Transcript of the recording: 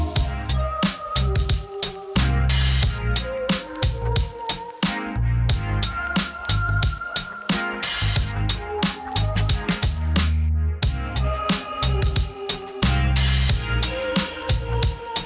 (no speech)